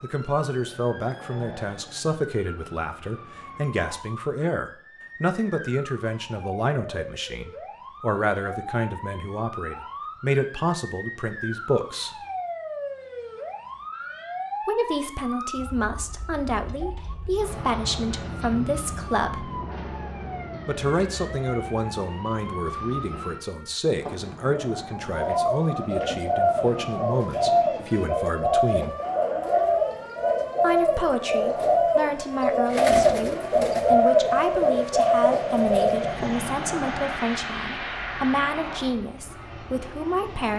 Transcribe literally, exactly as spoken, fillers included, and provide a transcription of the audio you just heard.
The compositors fell back from their task suffocated with laughter and gasping for air. Nothing but the intervention of the linotype machine, or rather of the kind of men who operate it, made it possible to print these books. One of these penalties must, undoubtedly, be his banishment from this club. But to write something out of one's own mind worth reading for its own sake is an arduous contrivance only to be achieved in fortunate moments, few and far between. Line of poetry, learned in my earliest youth, and which I believe to have emanated from a sentimental Frenchman, a man of genius, with whom my parents